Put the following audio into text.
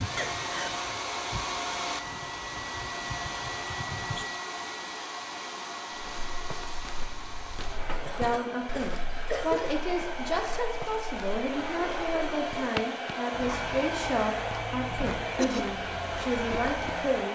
Well, of it. But it is just as possible he did not remember time that his great shock had come. Could he? She is a white coal.